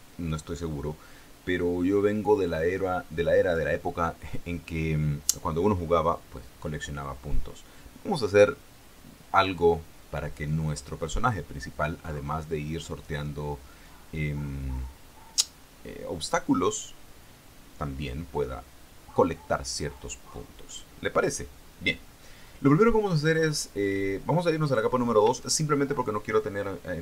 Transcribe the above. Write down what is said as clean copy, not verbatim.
no estoy seguro, pero yo vengo de la época en que cuando uno jugaba, pues coleccionaba puntos. Vamos a hacer algo para que nuestro personaje principal, además de ir sorteando obstáculos, también pueda colectar ciertos puntos. ¿Le parece? Bien. Lo primero que vamos a hacer es, vamos a irnos a la capa número 2, simplemente porque no quiero tener